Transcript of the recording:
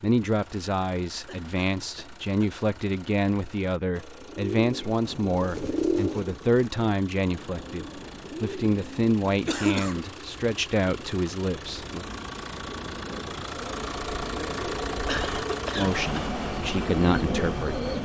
Then he dropped his eyes, advanced, genuflected again with the other, advanced once more, and for the third time genuflected, lifting the thin white hand stretched out to his lips. Motion, which he could not interpret.